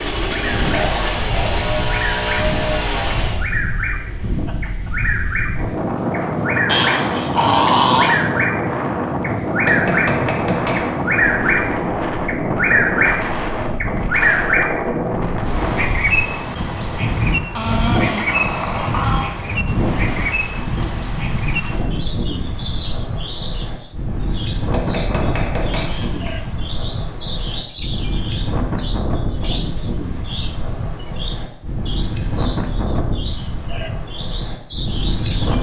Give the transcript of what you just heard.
(no speech)